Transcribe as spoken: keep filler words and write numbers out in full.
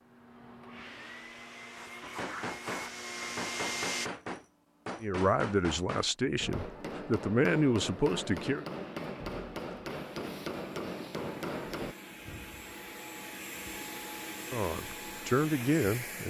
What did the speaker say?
He arrived at his last station, that the man who was supposed to carry on turned again and